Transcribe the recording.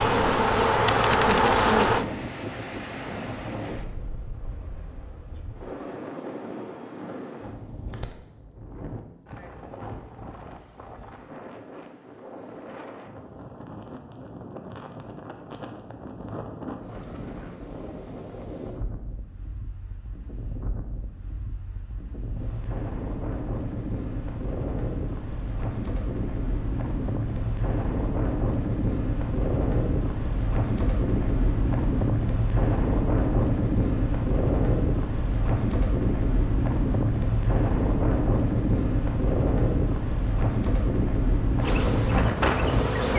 (no speech)